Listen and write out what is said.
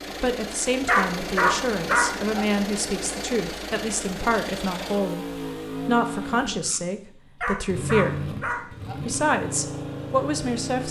but at the same time with the assurance of a man who speaks the truth, at least in part, if not wholly, not for conscience sake, but through fear. Besides, what was Morcerf's